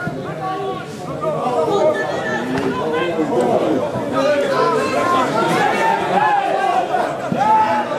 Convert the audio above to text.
(no speech)